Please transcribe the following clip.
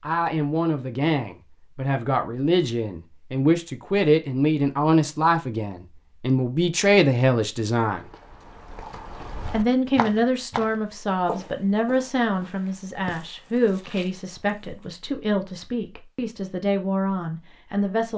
I am one of the gang, but have got religion, and wish to quit it and lead an honest life again, and will betray the hellish design. And then came another storm of sobs, but never a sound from Mrs. Ashe, who, Katy suspected, was too ill to speak, at least as the day wore on, and the vessel